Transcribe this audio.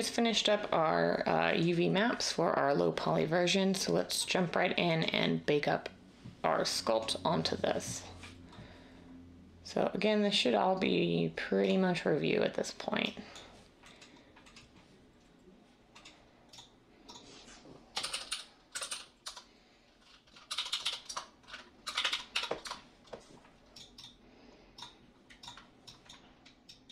Just finished up our UV maps for our low poly version, so let's jump right in and bake up our sculpt onto this. So again, this should all be pretty much review at this point.